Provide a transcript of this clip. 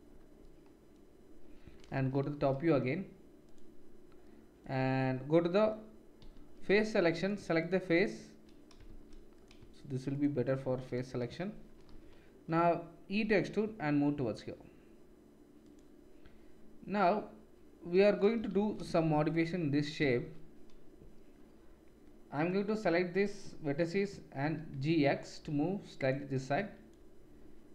and go to the top view again and go to the face selection, select the face. So this will be better for face selection. Now E to extrude and move towards here. Now we are going to do some modification in this shape. I am going to select this vertices and GX to move slightly this side,